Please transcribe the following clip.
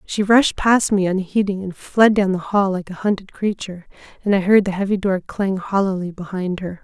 She rushed past me unheeding and fled down the hall like a hunted creature, and I heard the heavy door clang hollowly behind her.